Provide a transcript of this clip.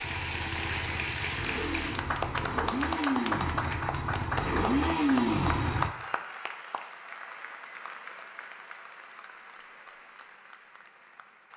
(no speech)